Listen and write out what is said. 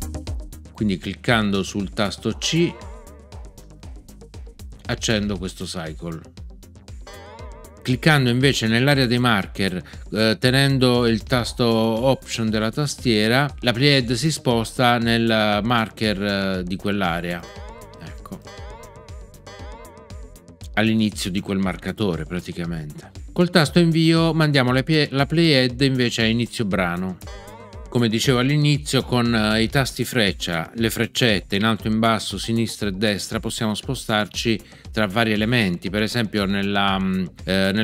Quindi cliccando sul tasto C accendo questo cycle. Cliccando invece nell'area dei marker, tenendo il tasto Option della tastiera, la playhead si sposta nel marker di quell'area, ecco, all'inizio di quel marcatore praticamente. Col tasto invio mandiamo la playhead invece a inizio brano. Come dicevo all'inizio, con i tasti freccia, le freccette in alto e in basso, sinistra e destra, possiamo spostarci tra vari elementi. Per esempio nello